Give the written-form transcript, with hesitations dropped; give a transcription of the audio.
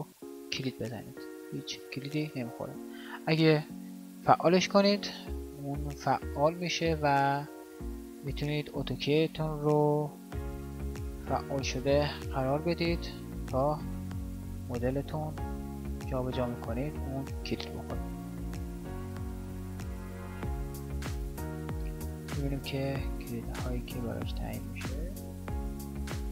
کلید بزنید، هیچ کلیدی نمیخوره. اگه فعالش کنید اون فعال میشه و میتونید اتوکیتون رو فعال شده قرار بدید تا مدلتون جابجا میکنید اون کلید بخوره. ببینیم که کلیدهایی که براش تعیین میشه